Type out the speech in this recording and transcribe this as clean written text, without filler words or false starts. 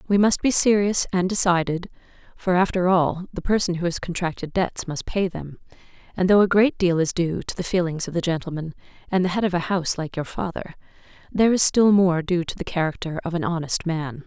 We must be serious and decided, for after all, the person who has contracted debts must pay them, and though a great deal is due to the feelings of the gentleman and the head of a house like your father, there is still more due to the character of an honest man.